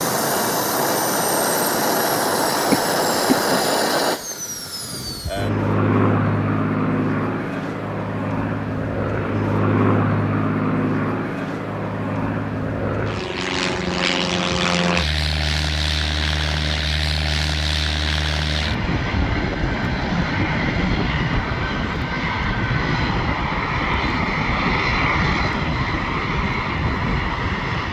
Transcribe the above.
(no speech)